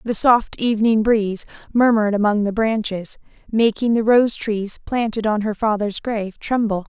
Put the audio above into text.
The soft evening breeze murmured among the branches, making the rose trees planted on her father's grave tremble.